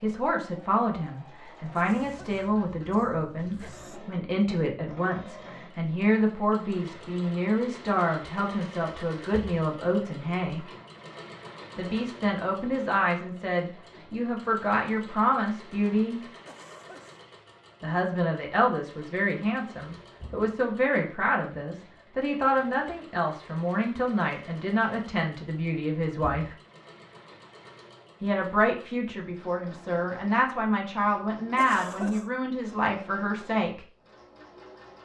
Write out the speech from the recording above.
His horse had followed him, and finding a stable with the door open, went into it at once, and here the poor beast, being nearly starved, helped himself to a good meal of oats and hay. The beast then opened his eyes and said, "You have forgot your promise, Beauty." The husband of the eldest was very handsome, but was so very proud of this that he thought of nothing else from morning till night, and did not attend to the beauty of his wife. "He had a bright future before him, sir, and that's why my child went mad when he ruined his life for her sake."